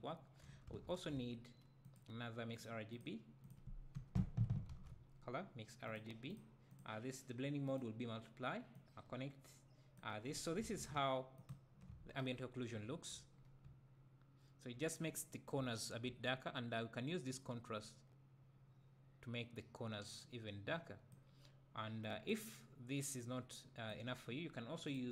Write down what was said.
work. We also need another mix RGB color, mix RGB. The blending mode will be multiply. I'll connect this. So this is how the ambient occlusion looks. So it just makes the corners a bit darker, and we can use this contrast to make the corners even darker. And if this is not enough for you, you can also use